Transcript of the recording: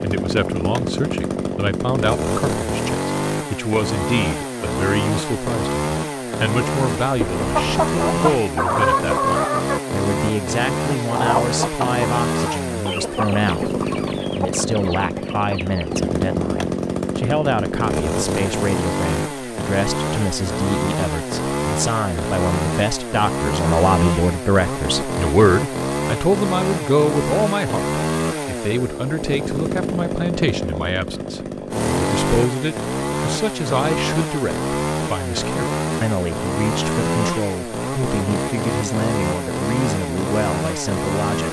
and it was after long searching that I found out the carpenter's chest, which was indeed a very useful prize to me, and much more valuable than a shitload of gold would have been at that point. There would be exactly 1 hour's supply of oxygen when it was thrown out, and it still lacked 5 minutes of the deadline. She held out a copy of the space radiogram, addressed to Mrs. D.E. Everts, and signed by one of the best doctors on the lobby board of directors. In a word, I told them I would go with all my heart if they would undertake to look after my plantation in my absence, and to dispose of it to such as I should direct by Miss Carey. Finally, he reached for the control, hoping he'd figured his landing orbit reasonably well by simple logic.